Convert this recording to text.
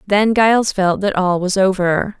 Then Giles felt that all was over.